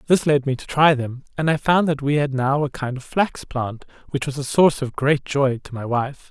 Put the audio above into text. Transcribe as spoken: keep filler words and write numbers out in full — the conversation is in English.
This led me to try them, and I found that we had now a kind of flax plant, which was a source of great joy to my wife.